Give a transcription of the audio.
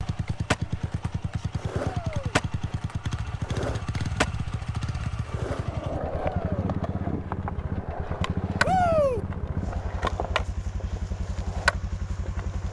(no speech)